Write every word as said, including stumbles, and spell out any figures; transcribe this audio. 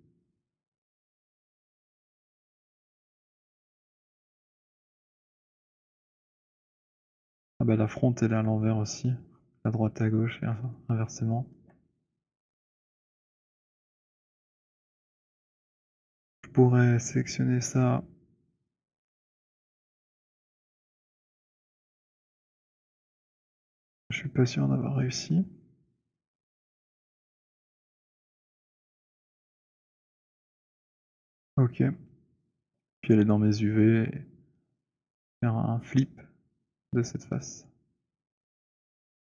Ah bah la fronte elle est à l'envers aussi, à droite et à gauche et inversement. Je pourrais sélectionner ça. Je suis pas sûr d'avoir réussi. Ok. Puis aller dans mes U V et faire un flip de cette face.